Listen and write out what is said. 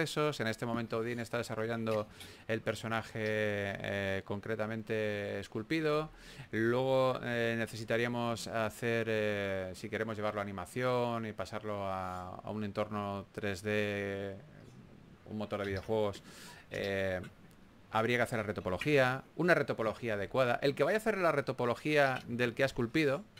En este momento Odín está desarrollando el personaje concretamente esculpido. Luego necesitaríamos hacer, si queremos llevarlo a animación y pasarlo a un entorno 3D, un motor de videojuegos, habría que hacer la retopología, una retopología adecuada. El que vaya a hacer la retopología del que ha esculpido,